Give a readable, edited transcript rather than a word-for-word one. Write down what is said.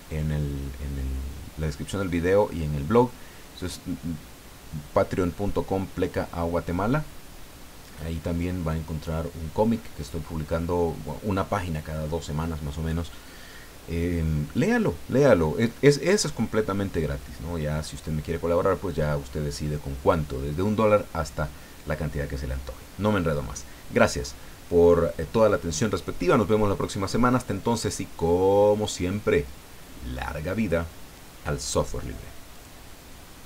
la descripción del video y en el blog. Eso es patreon.com/pleca-a-guatemala. Ahí también va a encontrar un cómic que estoy publicando, una página cada 2 semanas más o menos. Léalo. Eso es completamente gratis, ¿no? Ya si usted me quiere colaborar, pues ya usted decide con cuánto, desde $1 hasta la cantidad que se le antoje. No me enredo más. Gracias por toda la atención respectiva. Nos vemos la próxima semana. Hasta entonces, y como siempre, larga vida al software libre.